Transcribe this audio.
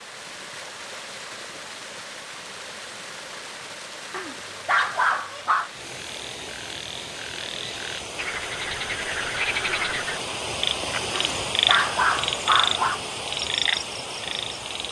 (no speech)